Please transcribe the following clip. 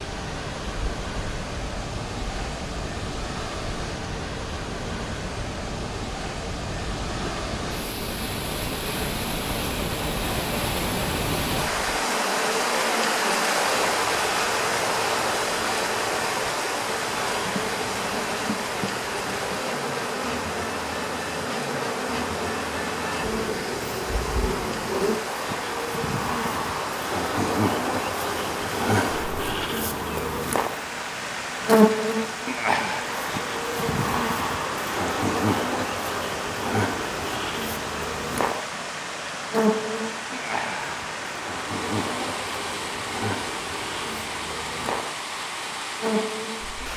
(no speech)